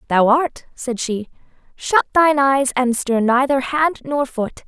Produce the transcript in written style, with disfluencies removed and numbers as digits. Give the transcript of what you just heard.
"Thou art," said she. "Shut thine eyes, and stir neither hand nor foot,